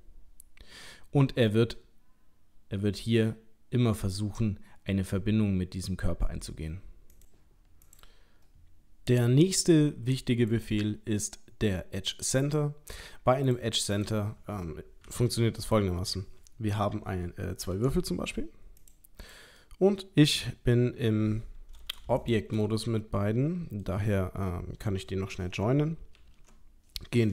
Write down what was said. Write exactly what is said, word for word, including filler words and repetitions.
Und er wird, er wird hier immer versuchen, eine Verbindung mit diesem Körper einzugehen. Der nächste wichtige Befehl ist der Edge Center. Bei einem Edge Center ähm, funktioniert das folgendermaßen. Wir haben ein, äh, zwei Würfel zum Beispiel und ich bin im Objektmodus mit beiden, daher ähm, kann ich den noch schnell joinen. Gehe in